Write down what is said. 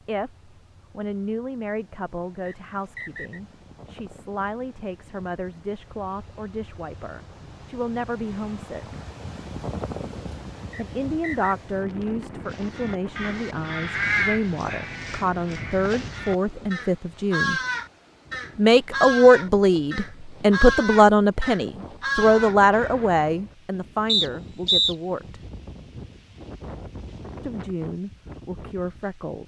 If, when a newly married couple go to housekeeping, she slyly takes her mother's dishcloth or dish wiper, she will never be homesick. An Indian doctor used for inflammation of the eyes rainwater caught on the 3rd, 4th, and 5th of June. Make a wart bleed and put the blood on a penny. Throw the latter away and the finder will get the wart. 5th of June will cure freckles.